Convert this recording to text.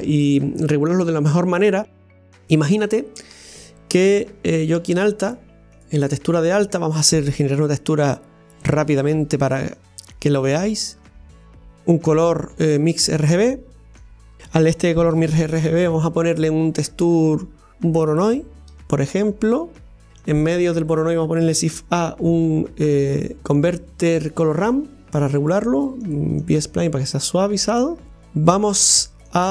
y regularlo de la mejor manera, imagínate que yo aquí en alta, en la textura de alta, vamos a generar una textura rápidamente para que lo veáis. Un color mix RGB. Al este color mix RGB vamos a ponerle un texture, un Voronoi, por ejemplo. En medio del Voronoi vamos a ponerle Shift A un Converter Color Ramp para regularlo, un B-Spline para que sea suavizado. Vamos